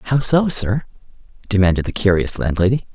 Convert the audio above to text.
"How so, sir?" demanded the curious landlady.